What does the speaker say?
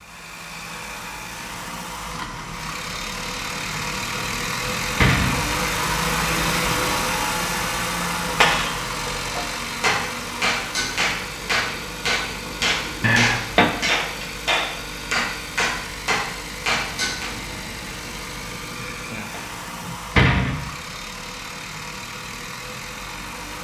(no speech)